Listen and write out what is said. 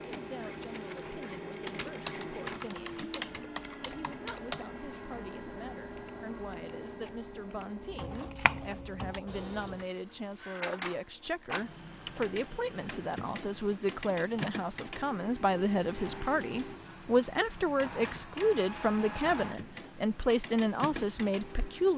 Without general opinion was adverse to poor Phineas Fink, but he was not without his party in the matter. And why it is that Mr. Bonteen, after having been nominated Chancellor of the Exchequer, for the appointment to that office was declared in the House of Commons by the head of his party, was afterwards excluded from the cabinet and placed in an office made peculiar